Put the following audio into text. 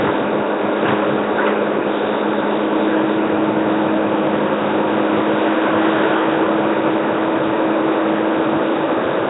(no speech)